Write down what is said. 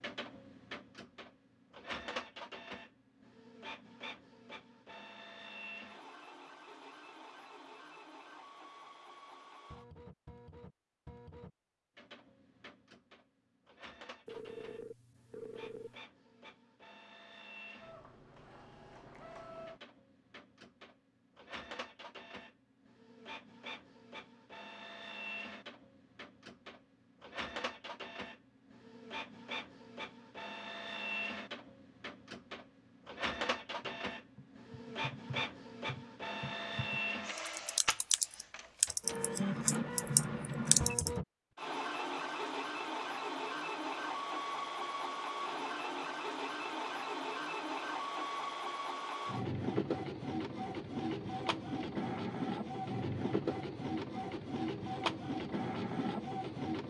(no speech)